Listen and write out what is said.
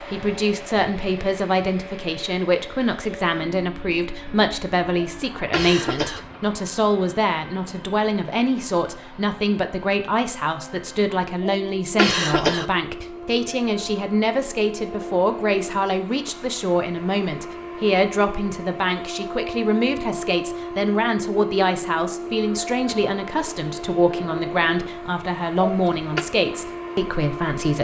He produced certain papers of identification which Quinnox examined and approved, much to Beverly's secret amazement. Not a soul was there, not a dwelling of any sort, nothing but the great ice house that stood like a lonely sentinel on the bank. Skating as she had never skated before, Grace Harlow reached the shore in a moment. Here, dropping to the bank, she quickly removed her skates, then ran toward the ice house, feeling strangely unaccustomed to walking on the ground after her long morning on skates. Queer fancies